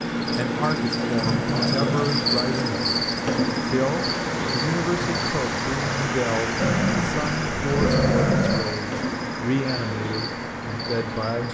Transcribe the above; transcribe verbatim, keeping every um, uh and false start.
An artist formed whenever writing it. Still, the universal trope being rebelled, the sun pours forth its rays, reanimated and fed by